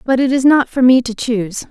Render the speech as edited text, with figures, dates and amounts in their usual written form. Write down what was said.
But it is not for me to choose.